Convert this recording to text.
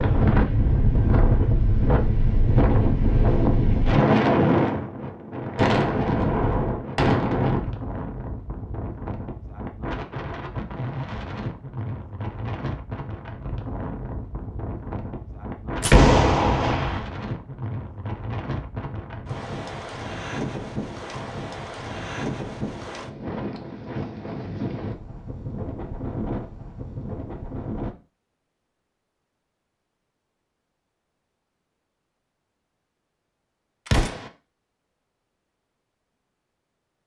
(no speech)